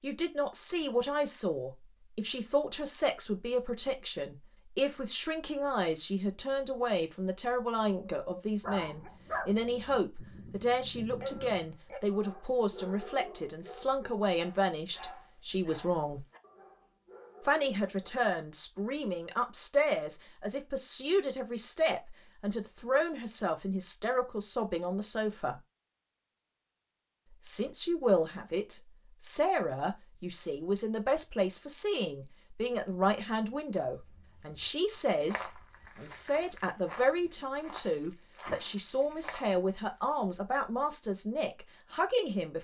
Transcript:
You did not see what I saw. If she thought her sex would be a protection, if with shrinking eyes she had turned away from the terrible anger of these men, in any hope that ere she looked again they would have paused and reflected and slunk away and vanished, she was wrong. Fanny had returned, screaming, upstairs, as if pursued at every step, and had thrown herself in hysterical sobbing on the sofa. Since you will have it, Sarah, you see, was in the best place for seeing, being at the right-hand window, and she says, and said at the very time too, that she saw Miss Hale with her arms about Master's neck, hugging him